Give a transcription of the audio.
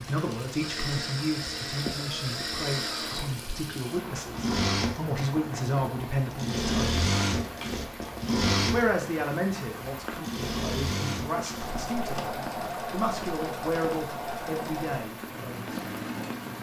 In other words, each quantum use is an exhibition that preys upon particular weaknesses, and what his weaknesses are will depend upon the time. Whereas the Alimentive wants comfortable clothes and grasp instinctively, the Muscular wants wearable, everyday